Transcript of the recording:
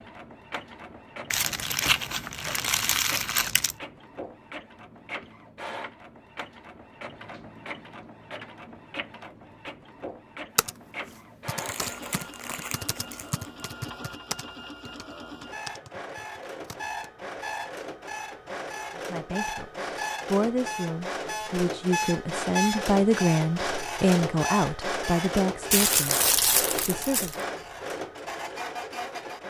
My bankbook for this room, which you could ascend by the grand and go out by the back staircase. The servant